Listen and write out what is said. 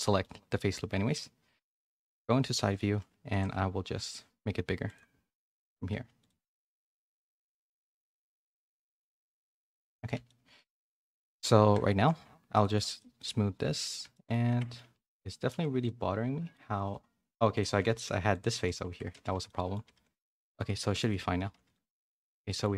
select the face loop anyways. Go into side view, and I will just make it bigger from here. Okay. So right now, I'll just smooth this, and it's definitely really bothering me how... Okay, so I guess I had this face over here. That was a problem. Okay, so it should be fine now. Okay, so we